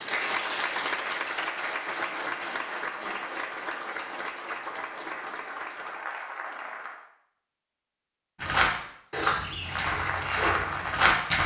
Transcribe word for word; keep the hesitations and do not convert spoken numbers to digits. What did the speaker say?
(no speech)